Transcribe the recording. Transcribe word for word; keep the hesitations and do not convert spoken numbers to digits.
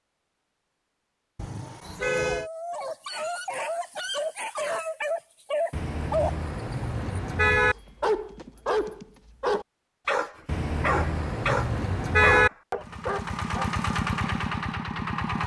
(no speech)